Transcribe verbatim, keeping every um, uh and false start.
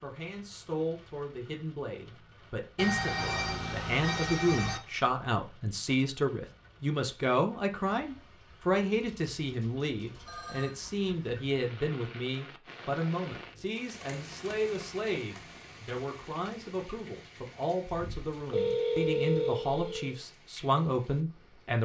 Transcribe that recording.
Her hand stole toward the hidden blade, but instantly the hand of the groom shot out and seized her wrist. "You must go?" I cried, for I hated to see him leave, and it seemed that he had been with me but a moment. "Seize and slay the slave!" There were cries of approval from all parts of the room. Leading into the Hall of Chiefs swung open, and the